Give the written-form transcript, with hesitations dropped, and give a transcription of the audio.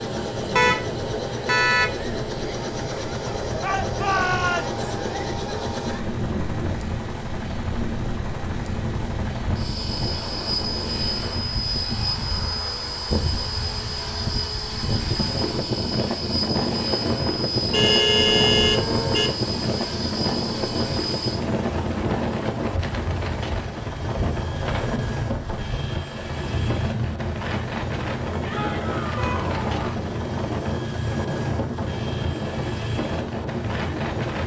(no speech)